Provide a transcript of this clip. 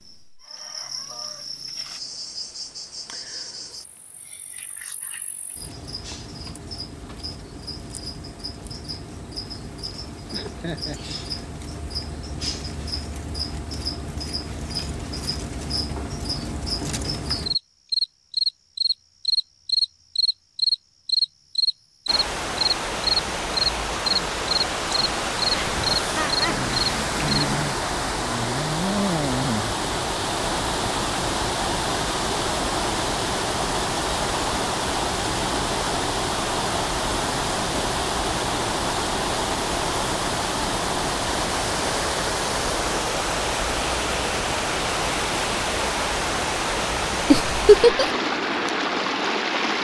Ha ha ha!